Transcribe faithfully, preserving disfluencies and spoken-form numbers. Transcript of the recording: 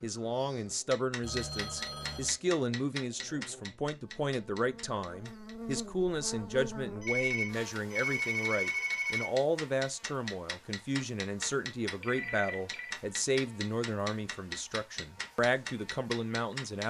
his long and stubborn resistance, his skill in moving his troops from point to point at the right time, his coolness and judgment in weighing and measuring everything right, in all the vast turmoil, confusion, and uncertainty of a great battle, had saved the Northern Army from destruction. Dragged through the Cumberland Mountains and